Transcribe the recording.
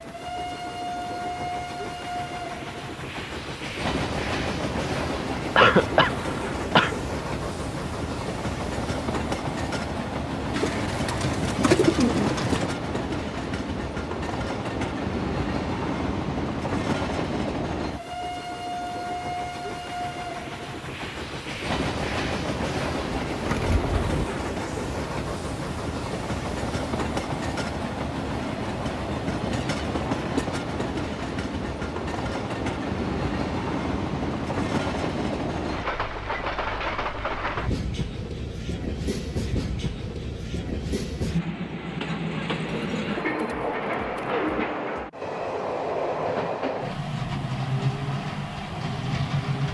(no speech)